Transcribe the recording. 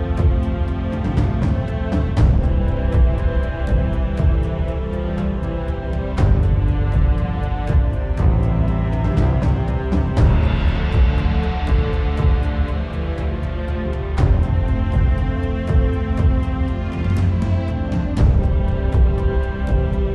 (no speech)